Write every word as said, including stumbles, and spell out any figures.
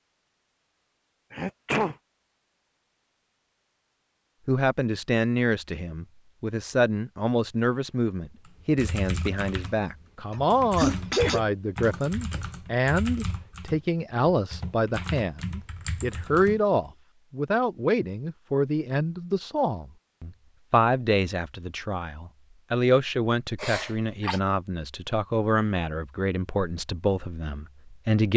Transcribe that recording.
who happened to stand nearest to him, with a sudden, almost nervous movement, hid his hands behind his back. "Come on," cried the Gryphon, and, taking Alice by the hand, it hurried off, without waiting for the end of the song. Five days after the trial, Alyosha went to Katerina Ivanovna's to talk over a matter of great importance to both of them, and to give